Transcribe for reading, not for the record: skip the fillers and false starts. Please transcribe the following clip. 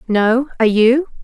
No, are you?